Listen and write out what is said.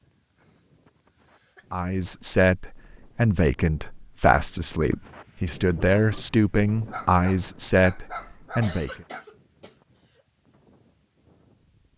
Eyes set and vacant, fast asleep. He stood there, stooping, eyes set and vacant.